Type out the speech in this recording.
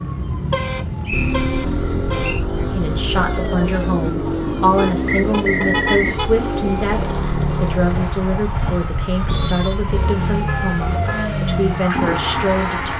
And it shot the plunger home, all in a single movement so swift and deft. The drug was delivered before the pain could startle the victim from his coma, which the adventurers strove to